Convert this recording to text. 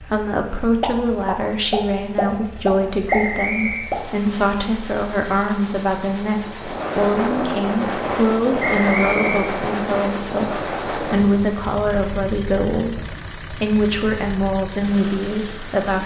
On the approach of the latter she ran out with joy to greet them, and sought to throw her arms about their necks. Olwen came, clothed in a robe of flame-colored silk, and with a collar of ruddy gold, in which were emeralds and rubies about